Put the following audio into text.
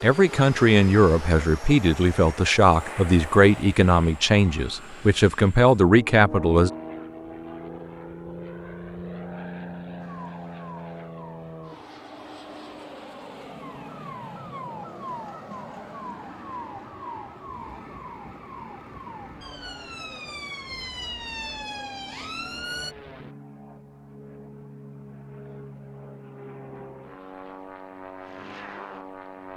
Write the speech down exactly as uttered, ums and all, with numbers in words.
Every country in Europe has repeatedly felt the shock of these great economic changes, which have compelled the recapitalization